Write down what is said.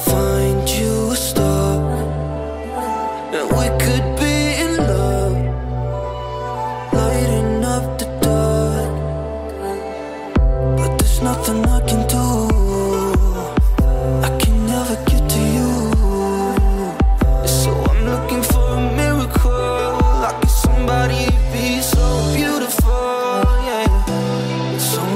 find you a star, and we could be in love, lighting up the dark. But there's nothing I can do, I can never get to you. So I'm looking for a miracle, like somebody be so beautiful.